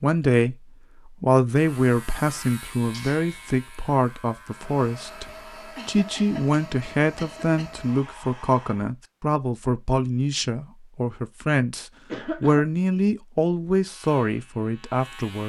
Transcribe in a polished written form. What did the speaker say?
One day, while they were passing through a very thick part of the forest, Chi-Chi went ahead of them to look for coconut. Trouble for Polynesia or her friends were nearly always sorry for it afterward.